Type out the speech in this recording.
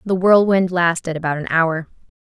The whirlwind lasted about an hour.